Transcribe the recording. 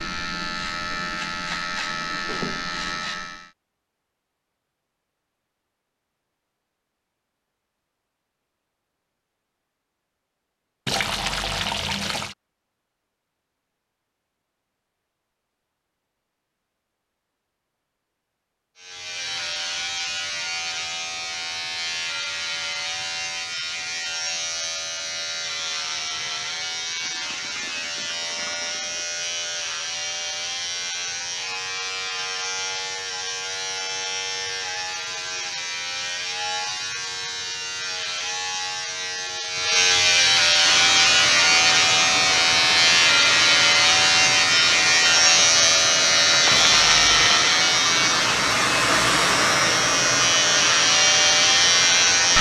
(no speech)